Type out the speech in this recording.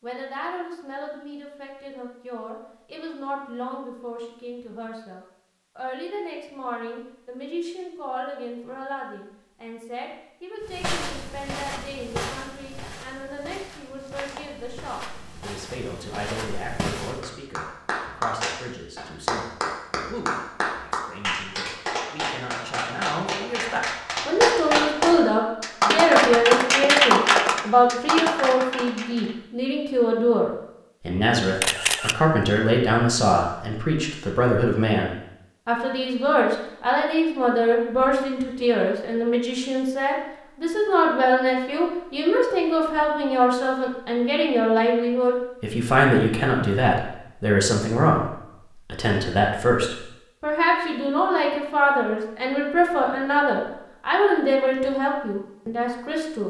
When Adara was Melodomede effected her cure, it was not long before she came to herself. Early the next morning, the magician called again for Aladdin and said he would take him to spend that day in the country and on the next he would forgive the shop. It is fatal to either the actor or the speaker. Cross the bridges too soon. Ooh, exclaimed Jinjur. We cannot chat now, for we are stuck. When the stone was pulled up, there appeared a staircase, about 3 or 4 feet deep, leading to a door. In Nazareth, a carpenter laid down a saw and preached the brotherhood of man. After these words, Aladdin's mother burst into tears, and the magician said, "This is not well, nephew. You must think of helping yourself and getting your livelihood." If you find that you cannot do that, there is something wrong. Attend to that first. Perhaps you do not like your fathers and would prefer another. I will endeavor to help you, and ask Crystal